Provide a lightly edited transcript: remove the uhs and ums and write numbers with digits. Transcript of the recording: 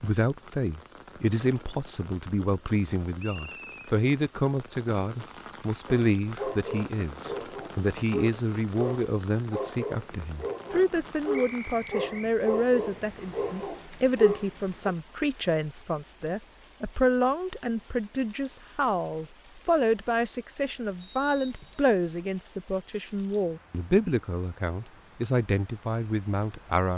Without faith it is impossible to be well pleasing with God. For he that cometh to God must believe that he is, and that he is a rewarder of them that seek after him. Through the thin wooden partition there arose at that instant, evidently from some creature ensconced there, a prolonged and prodigious howl, followed by a succession of violent blows against the partition wall. The biblical account is identified with Mount Ararat.